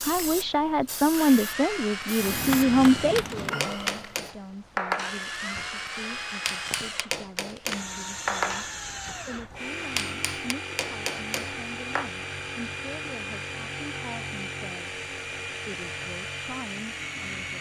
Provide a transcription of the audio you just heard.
I wish I had someone to send with you to see you home safely. Don't say a little anxiously as they stood together in the little party. In a few moments, Mrs. Carson returned alone, and Sylvia had often called and said, "It is worth trying."